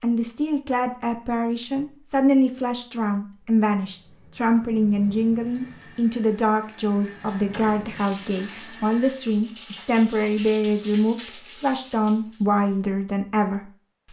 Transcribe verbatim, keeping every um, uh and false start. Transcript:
and the steel-clad apparition suddenly flashed round and vanished, trampling and jingling, into the dark jaws of the guard-house gate, while the stream, its temporary barriers removed, rushed on wilder than ever.